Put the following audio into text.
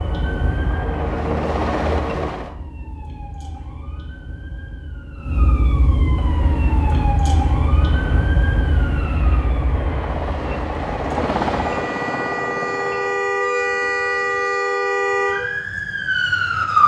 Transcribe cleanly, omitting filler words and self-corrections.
(no speech)